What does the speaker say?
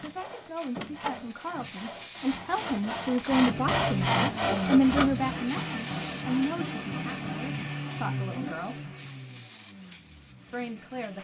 decided to always reach out from Carlton and tell him that she was going to Boston with her, and then bring her back a message. I know she'd be happy, thought the little girl. Brains cleared. The